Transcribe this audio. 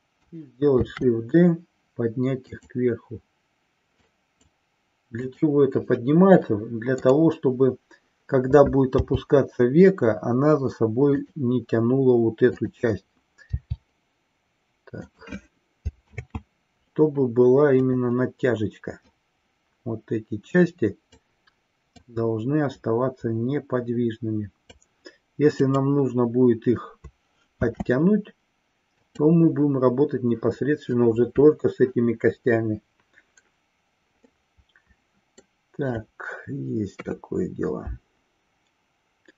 И сделать Shift D, поднять их кверху. Для чего это поднимается? Для того, чтобы когда будет опускаться века, она за собой не тянула вот эту часть. Так. Чтобы была именно натяжечка. Вот эти части должны оставаться неподвижными. Если нам нужно будет их оттянуть, то мы будем работать непосредственно уже только с этими костями. Так, есть такое дело.